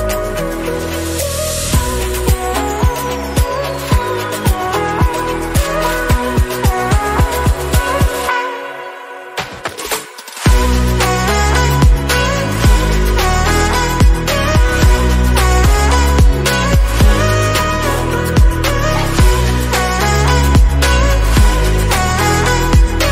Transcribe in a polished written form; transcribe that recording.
(no speech)